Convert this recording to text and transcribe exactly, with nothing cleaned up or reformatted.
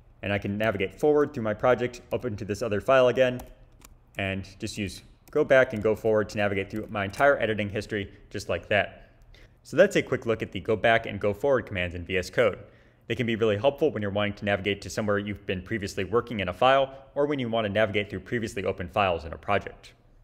And I can navigate forward through my project, open to this other file again, and just use go back and go forward to navigate through my entire editing history just like that. So that's a quick look at the go back and go forward commands in V S Code. They can be really helpful when you're wanting to navigate to somewhere you've been previously working in a file, or when you want to navigate through previously opened files in a project.